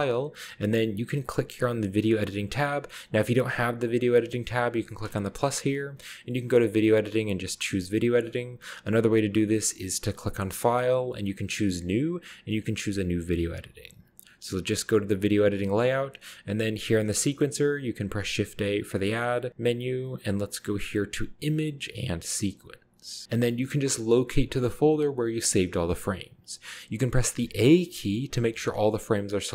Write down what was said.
file, and then you can click here on the video editing tab. Now if you don't have the video editing tab, you can click on the plus here and you can go to video editing and just choose video editing. Another way to do this is to click on file and you can choose new and you can choose a new video editing. So just go to the video editing layout, and then here in the sequencer, you can press Shift-A for the add menu, and let's go here to image and sequence. And then you can just locate to the folder where you saved all the frames. You can press the A key to make sure all the frames are selected.